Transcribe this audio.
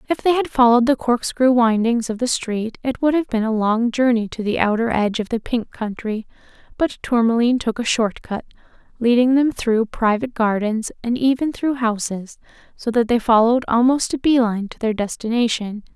If they had followed the corkscrew windings of the street, it would have been a long journey to the outer edge of the Pink Country, but Tourmaline took a shortcut, leading them through private gardens and even through houses, so that they followed almost a beeline to their destination.